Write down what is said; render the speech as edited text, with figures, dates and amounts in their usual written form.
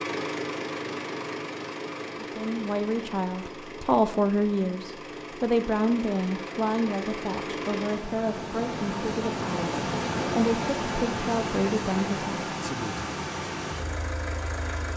A thin, wiry child, tall for her years, with a brown band flying like a thatch over a pair of bright inquisitive eyes, and a thick pigtail braided down his head.